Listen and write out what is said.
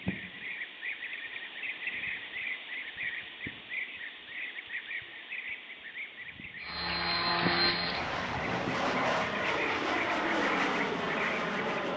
(no speech)